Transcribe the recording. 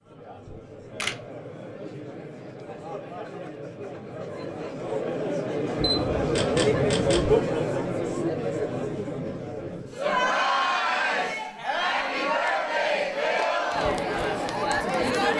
(no speech)